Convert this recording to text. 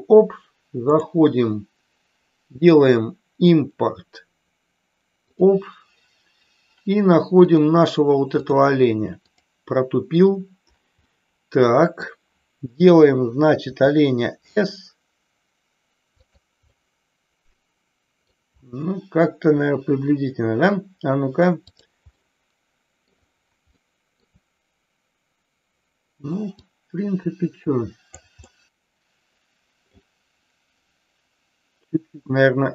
Оп, заходим, делаем импорт. Оп. И находим нашего вот этого оленя. Протупил. Так. Делаем, значит, оленя S. Ну, как-то, наверное, приблизительно, да? А ну-ка. Ну, в принципе, что? Чуть-чуть, наверное,